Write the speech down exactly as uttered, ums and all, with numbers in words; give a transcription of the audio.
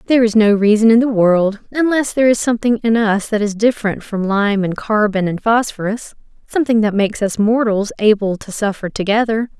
There is no reason in the world, unless there is something in us that is different from lime and carbon and phosphorus, something that makes us mortals able to suffer together,